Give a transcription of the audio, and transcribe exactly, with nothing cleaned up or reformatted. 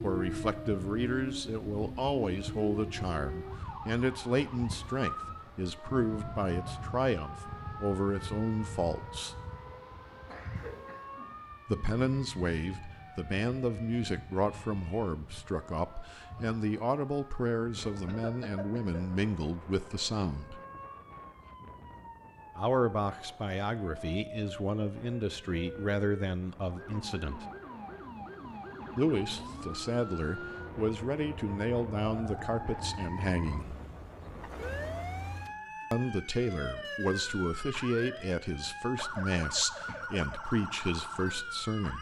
For reflective readers, it will always hold a charm, and its latent strength is proved by its triumph over its own faults. The pennons waved, the band of music brought from Horb struck up, and the audible prayers of the men and women mingled with the sound. Auerbach's biography is one of industry rather than of incident. Louis, the saddler, was ready to nail down the carpets and hanging. And the tailor was to officiate at his first mass and preach his first sermon.